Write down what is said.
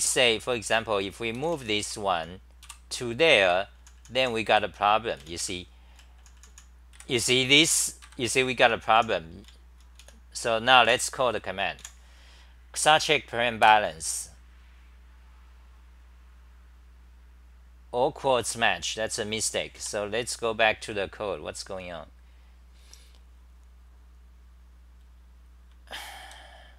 say, for example, if we move this one to there, then we got a problem. You see we got a problem. So now let's call the command xarcheck parent balance all quotes match. That's a mistake. So let's go back to the code. What's going on?